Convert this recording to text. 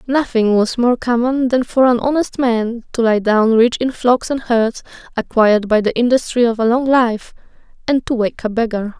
Nothing was more common than for an honest man to lie down rich in flocks and herds acquired by the industry of a long life, and to wake a beggar.